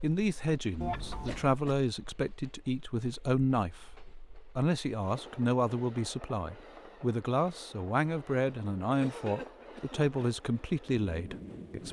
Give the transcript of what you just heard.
In these hedge inns, the traveller is expected to eat with his own knife. Unless he asks, no other will be supplied. With a glass, a wang of bread and an iron fork, the table is completely laid.